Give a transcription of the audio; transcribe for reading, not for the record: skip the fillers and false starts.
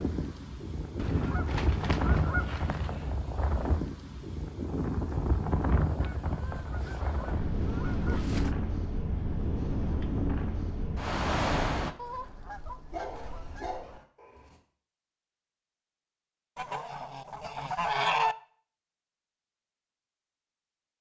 (no speech)